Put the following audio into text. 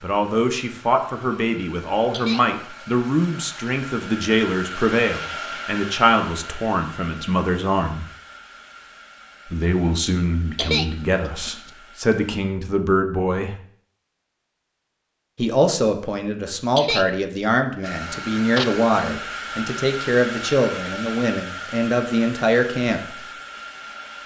But although she fought for her baby with all her might, the rude strength of the jailers prevailed, and the child was torn from its mother's arm. "They will soon be coming to get us," said the king to the bird boy. He also appointed a small party of the armed men to be near the water, and to take care of the children and the women and of the entire camp.